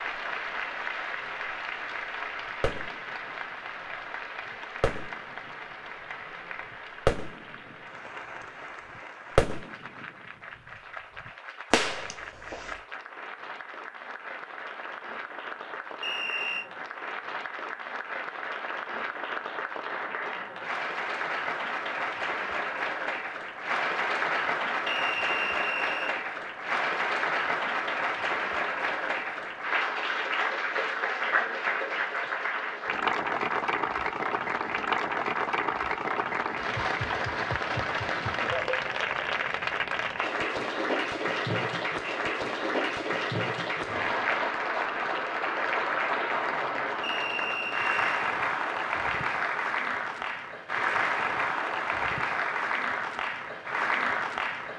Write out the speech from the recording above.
(no speech)